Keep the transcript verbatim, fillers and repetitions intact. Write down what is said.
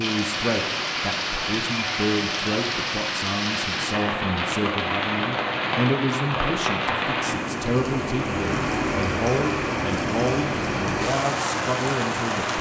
His throat, that haughty third throat that Dot's arms had so often encircled lovingly, and it was impatient to fix its terrible teeth upon it, and hold, and hold, and a wild struggle entered